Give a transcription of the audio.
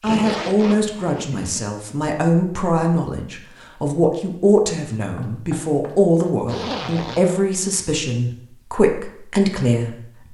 I had almost grudged myself my own prior knowledge of what you ought to have known before all the world, with every suspicion quick and clear,